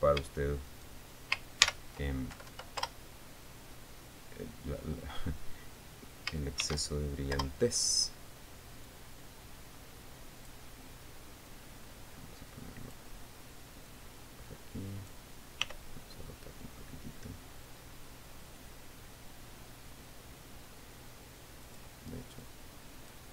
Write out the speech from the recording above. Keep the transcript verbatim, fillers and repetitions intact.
para usted eh, la, la, el exceso de brillantez. Vamos a ponerlo aquí. Vamos a rotar un poquitito. De hecho,